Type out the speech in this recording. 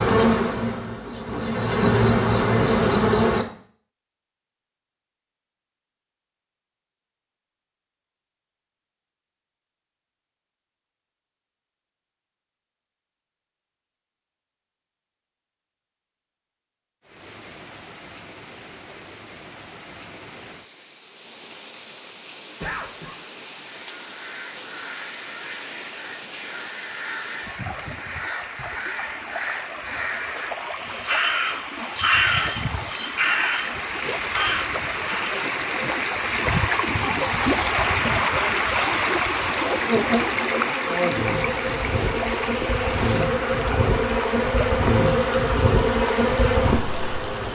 (no speech)